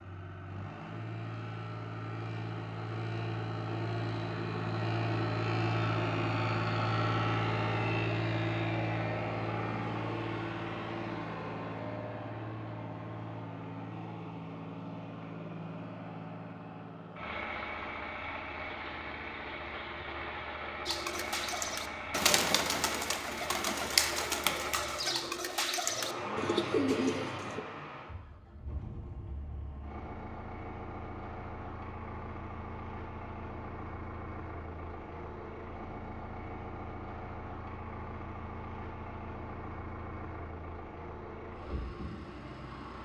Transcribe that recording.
(no speech)